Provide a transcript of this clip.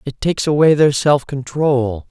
It takes away their self-control.